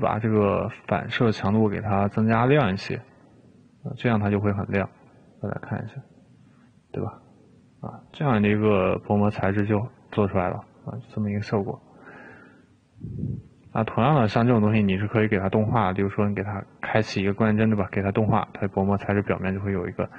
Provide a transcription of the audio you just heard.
把这个反射强度给它增加亮一些，这样它就会很亮。大家看一下，对吧？这样的一个薄膜材质就做出来了这么一个效果。同样的，像这种东西你是可以给它动画，比如说你给它开启一个关键帧，对吧？给它动画，它的薄膜材质表面就会有一个